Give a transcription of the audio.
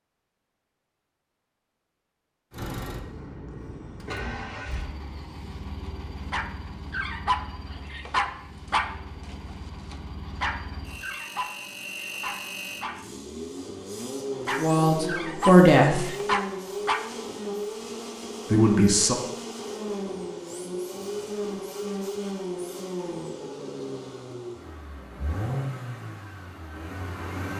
Walled for death. They would be so...